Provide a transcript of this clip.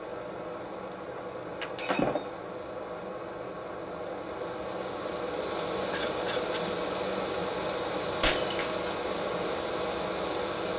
(no speech)